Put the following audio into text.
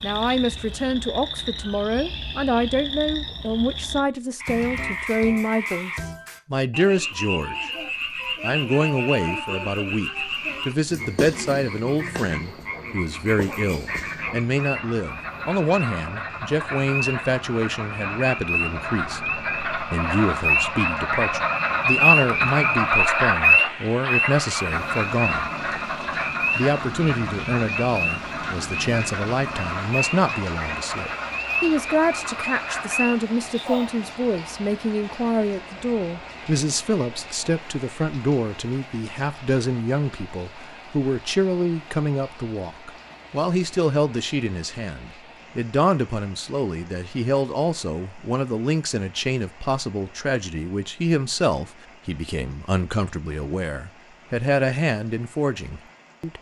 Now I must return to Oxford tomorrow, and I don't know on which side of the scale to throw in my voice. My dearest George, I am going away for about a week to visit the bedside of an old friend who is very ill and may not live. On the one hand, Jeff Wayne's infatuation had rapidly increased in view of her speedy departure. The honor might be postponed, or, if necessary, foregone. The opportunity to earn $1 was the chance of a lifetime and must not be allowed to slip. He was glad to catch the sound of Mr. Thornton's voice making inquiry at the door. Mrs. Phillips stepped to the front door to meet the half-dozen young people who were cheerily coming up the walk. While he still held the sheet in his hand, it dawned upon him slowly that he held also one of the links in a chain of possible tragedy which he himself, he became uncomfortably aware, had had a hand in forging.